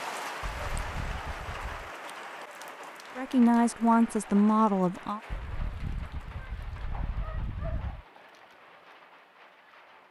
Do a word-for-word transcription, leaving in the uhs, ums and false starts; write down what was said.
Recognized once as the model of